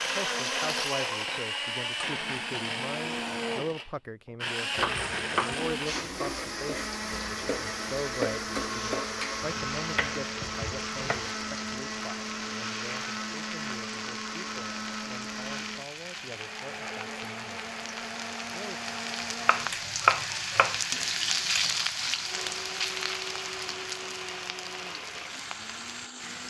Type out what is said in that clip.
Preston, House wisely first, began to seek through Katie's mind. A little pucker came into her face, and a worried look across the face which was so bright, like the moment of guessing by what time you expect to reach by, and the anticipation knew of the whole people, one tall and stalwart, the other short and fast and young.